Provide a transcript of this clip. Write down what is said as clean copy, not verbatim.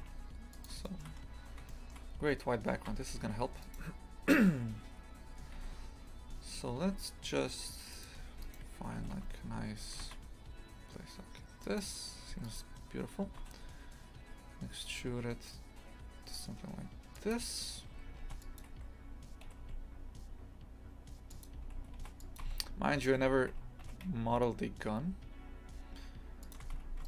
So, great white background, this is gonna help. So let's just find like a nice place like this. Seems beautiful. Extrude it to something like this. Mind you, I never modeled the gun,